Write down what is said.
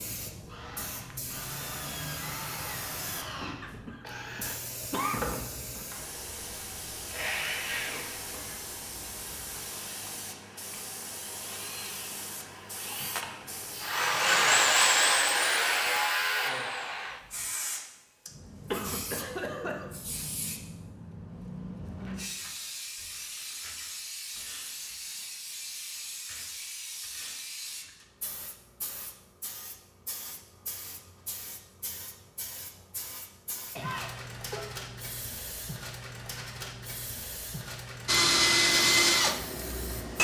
(no speech)